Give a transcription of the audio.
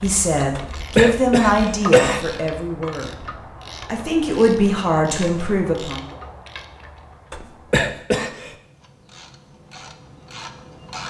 He said, "Give them an idea for every word. I think it would be hard to improve upon."